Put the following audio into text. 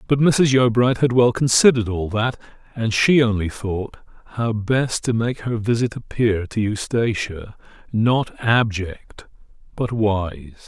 But Mrs. Yeobright had well considered all that, and she only thought how best to make her visit appear to Eustacia not abject, but wise.